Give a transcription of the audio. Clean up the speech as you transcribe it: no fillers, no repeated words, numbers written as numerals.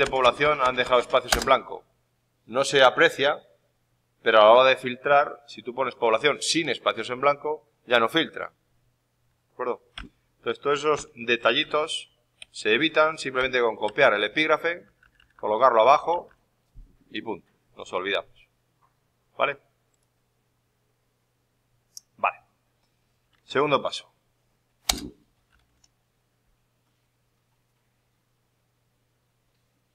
de población han dejado espacios en blanco. No se aprecia, pero a la hora de filtrar, si tú pones población sin espacios en blanco, ya no filtra. ¿De acuerdo? Entonces, todos esos detallitos se evitan simplemente con copiar el epígrafe, colocarlo abajo y punto. Nos olvidamos. ¿Vale? Vale. Segundo paso.